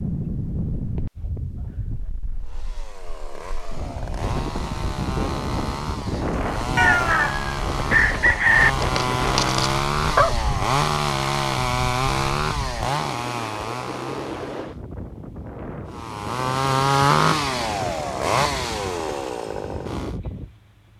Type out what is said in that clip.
(no speech)